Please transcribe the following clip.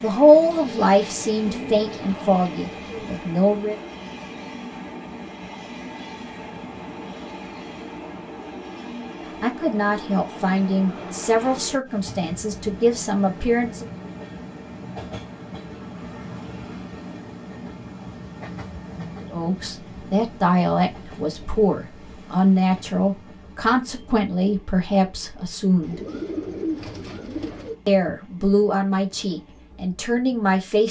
The whole of life seemed faint and foggy, with no rip. I could not help finding several circumstances to give some appearance. Oaks, that dialect was poor, unnatural, consequently perhaps assumed. Air blew on my cheek, and turning my face